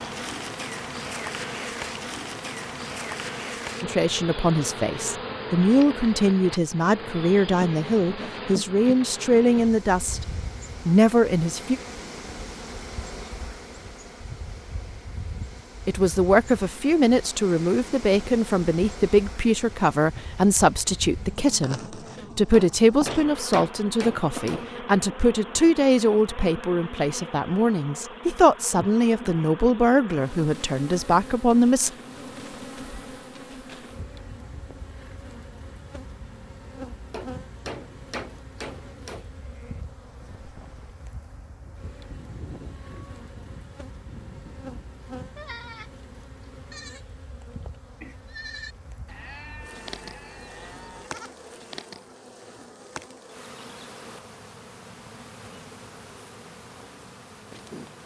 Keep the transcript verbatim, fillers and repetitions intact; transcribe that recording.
Concentration upon his face. The mule continued his mad career down the hill, his reins trailing in the dust. Never in his few... It was the work of a few minutes to remove the bacon from beneath the big pewter cover and substitute the kitten, to put a tablespoon of salt into the coffee, and to put a two-days-old paper in place of that morning's. He thought suddenly of the noble burglar who had turned his back upon the mis...